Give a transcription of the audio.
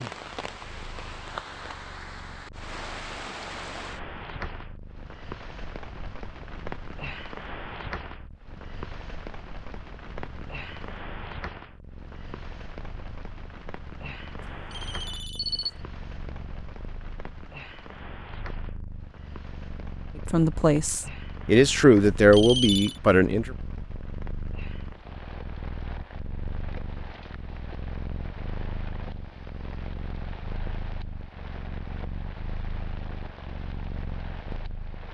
From the place. It is true that there will be but an